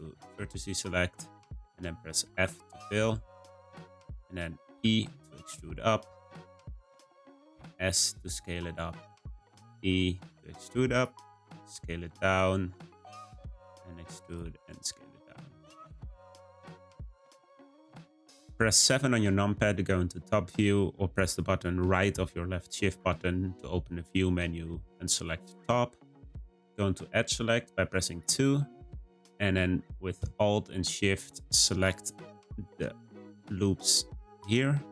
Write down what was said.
to vertice select, and then press F to fill, and then E to extrude up, S to scale it up, E to extrude up, scale it down, and extrude and scale it down. Press 7 on your numpad to go into top view, or press the button right of your left shift button to open the view menu and select top. Go into edge select by pressing 2, and then with Alt and Shift select the loops here